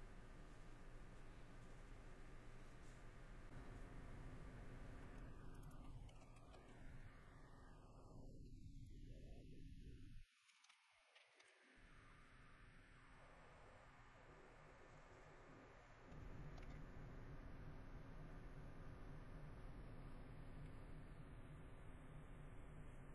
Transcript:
(no speech)